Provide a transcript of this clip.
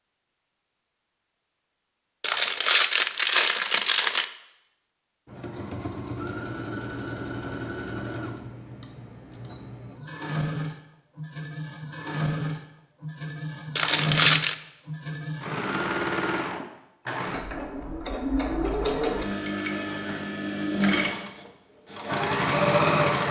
(no speech)